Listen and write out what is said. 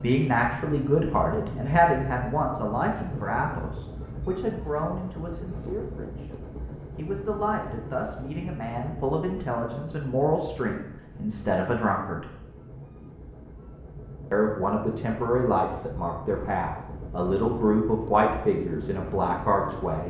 being naturally good-hearted and having had once a liking for Athos, which had grown into a sincere friendship, he was delighted at thus meeting a man full of intelligence and moral strength instead of a drunkard. Of one of the temporary lights that marked their path, a little group of white figures in a black archway,